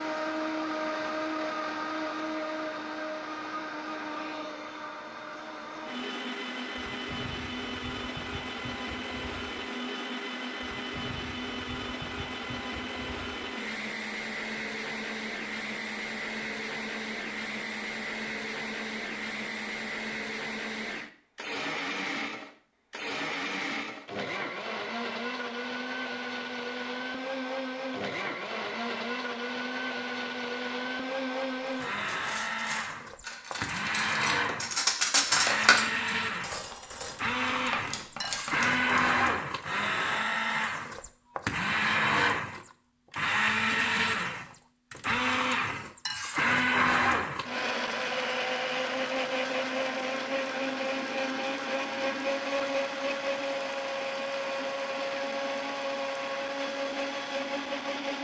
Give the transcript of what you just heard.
(no speech)